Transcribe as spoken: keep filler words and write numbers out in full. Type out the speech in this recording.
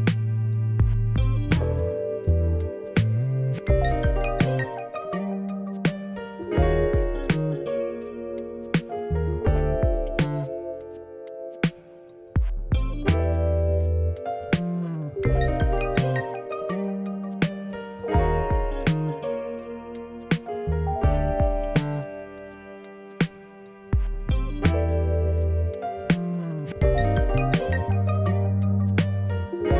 (no speech)